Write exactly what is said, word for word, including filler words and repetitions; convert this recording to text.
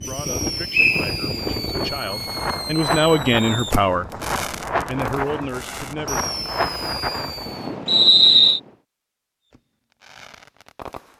brought up strictly by her when she was a child, and was now again in her power, and that her old nurse could never...